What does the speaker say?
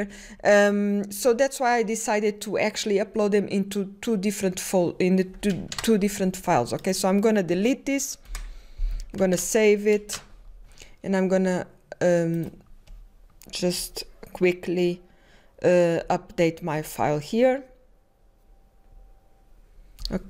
So that's why I decided to actually upload them into two different files. Okay, so I'm gonna delete this, I'm gonna save it, and I'm gonna just quickly update my file here. Okay.